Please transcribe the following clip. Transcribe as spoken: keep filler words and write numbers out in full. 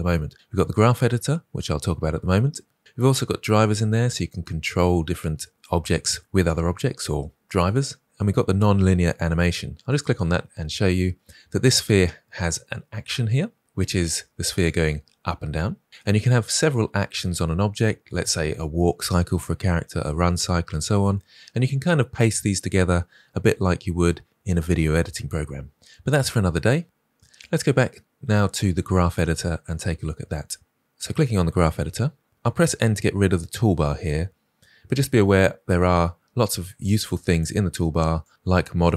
the moment. We've got the graph editor, which I'll talk about at the moment. We've also got drivers in there, so you can control different objects with other objects or drivers. And we've got the non-linear animation. I'll just click on that and show you that this sphere has an action here, which is the sphere going up and down. And you can have several actions on an object, let's say a walk cycle for a character, a run cycle, and so on. And you can kind of paste these together a bit like you would in a video editing program. But that's for another day. Let's go back now to the graph editor and take a look at that. So clicking on the graph editor, I'll press N to get rid of the toolbar here, but just be aware there are lots of useful things in the toolbar, like modifying